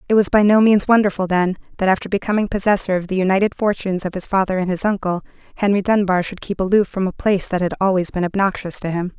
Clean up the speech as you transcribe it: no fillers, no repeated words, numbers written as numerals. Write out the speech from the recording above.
It was by no means wonderful, then, that after becoming possessor of the united fortunes of his father and his uncle, Henry Dunbar should keep aloof from a place that had always been obnoxious to him.